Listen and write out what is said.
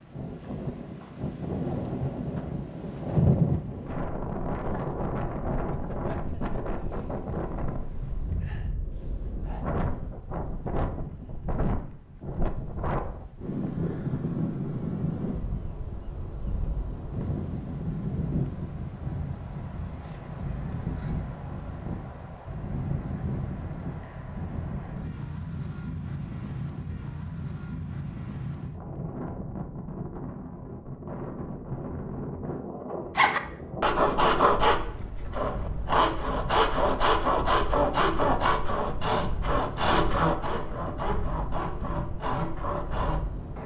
(no speech)